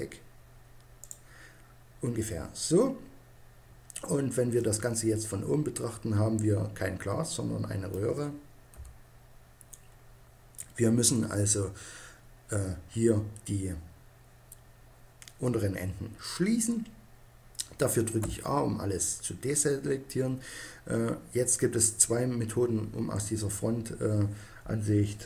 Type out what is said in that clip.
Ungefähr so. Und wenn wir das Ganze jetzt von oben betrachten, haben wir kein Glas, sondern eine Röhre. Wir müssen also hier die unteren Enden schließen. Dafür drücke ich A, um alles zu deselektieren. Jetzt gibt es zwei Methoden, um aus dieser Frontansicht